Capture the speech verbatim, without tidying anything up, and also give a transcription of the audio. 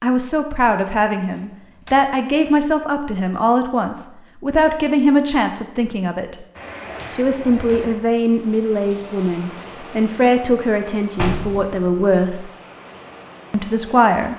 I was so proud of having him that I gave myself up to him all at once, without giving him a chance of thinking of it. She was simply a vain, middle-aged woman, and Frere took her attentions for what they were worth. To the squire,